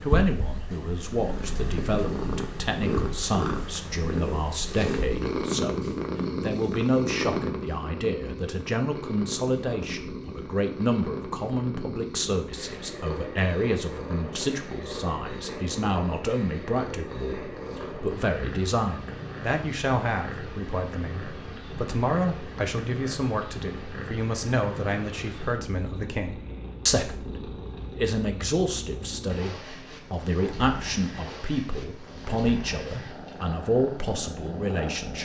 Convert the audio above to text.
To anyone who has watched the development of technical science during the last decade or so, there will be no shock in the idea that a general consolidation of a great number of common public services over areas of considerable size is now not only practicable, but very desired. "That you shall have," replied the man, "but tomorrow I shall give you some work to do, for you must know that I am the chief herdsman of the king." Second is an exhaustive study of the reaction of people upon each other and of all possible relationships.